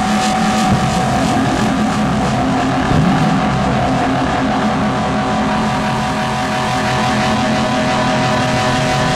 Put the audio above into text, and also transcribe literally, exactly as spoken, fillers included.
(no speech)